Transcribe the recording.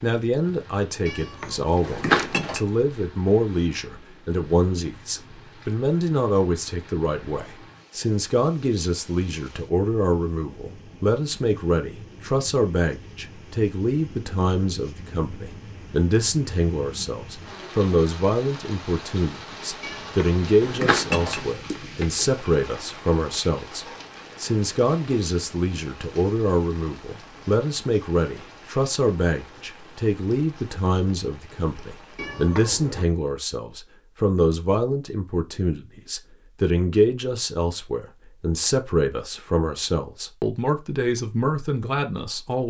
Now the end, I take it, is all one, to live at more leisure and at one's ease. But men do not always take the right way. Since God gives us leisure to order our removal, let us make ready, truss our baggage, take leave betimes of the company, and disentangle ourselves from those violent importunities that engage us elsewhere and separate us from ourselves. Since God gives us leisure to order our removal, let us make ready, truss our baggage, take leave betimes of the company, and disentangle ourselves from those violent importunities that engage us elsewhere and separate us from ourselves. Mark the days of mirth and gladness always.